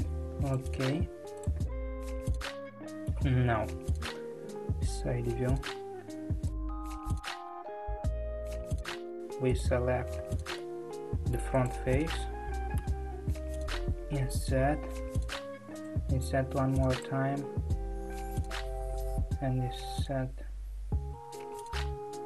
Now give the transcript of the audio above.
Ok. Não. Isso aí, viu? We select the front face. Insert one more time. And insert